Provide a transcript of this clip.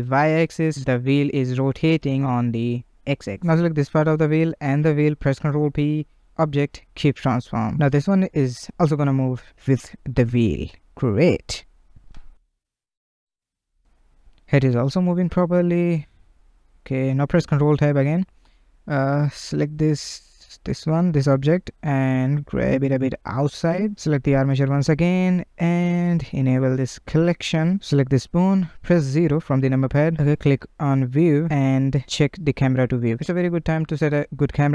y-axis, the wheel is rotating on the x-axis. Now select this part of the wheel and the wheel, press Ctrl P, object, keep transform. Now this one is also gonna move with the wheel. Great. Head is also moving properly. Okay, now press Ctrl Tab again. Select this object and grab it a bit outside. Select the armature once again and enable this collection. Select the spoon, press 0 from the number pad. Okay, click on view and check the camera to view. It's a very good time to set a good camera